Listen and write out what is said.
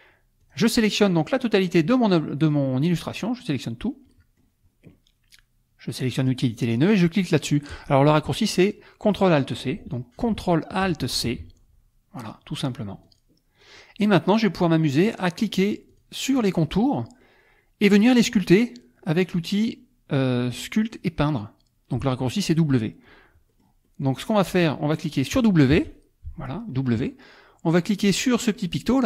Je sélectionne donc la totalité de mon illustration, je sélectionne tout. Je sélectionne utilité les nœuds et je clique là-dessus. Alors le raccourci c'est CTRL-ALT-C, donc CTRL-ALT-C, voilà, tout simplement. Et maintenant je vais pouvoir m'amuser à cliquer sur les contours et venir les sculpter avec l'outil Sculpt et peindre. Donc le raccourci c'est W. Donc ce qu'on va faire, on va cliquer sur W, voilà, W. On va cliquer sur ce petit picto là.